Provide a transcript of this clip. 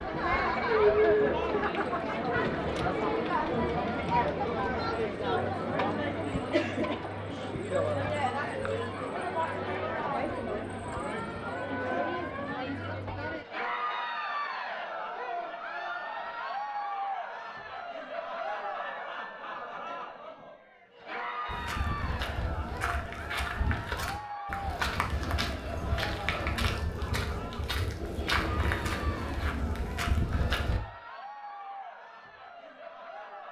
(no speech)